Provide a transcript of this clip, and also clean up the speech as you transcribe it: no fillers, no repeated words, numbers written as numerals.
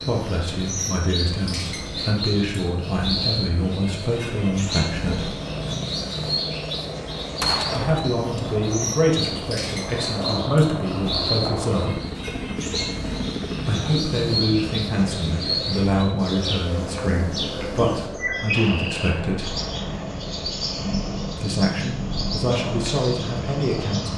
God bless you, my dearest Emma, and be assured I am ever your most faithful and affectionate. I have the honour to be, with the greatest respect and excellence of most people, faithful servant. I hope they will do the thing handsomely and allow my return in spring, but I do not expect it. This action, as I shall be sorry to have any account